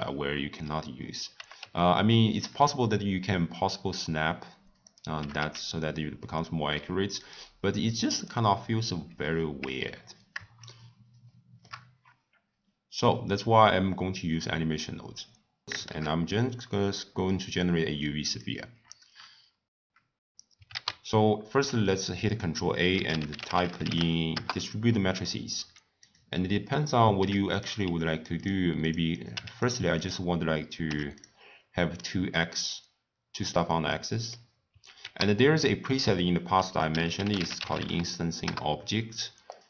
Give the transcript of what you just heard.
where you cannot use. I mean, it's possible that you can snap that so that it becomes more accurate, but it just kind of feels very weird. So that's why I'm going to use animation nodes, and I'm just going to generate a UV sphere. So first, let's hit Ctrl A and type in distribute matrices. And it depends on what you actually would like to do. Maybe firstly, I just would like to have two stuff on the axis. And there is a preset in the past I mentioned. It's called instancing object.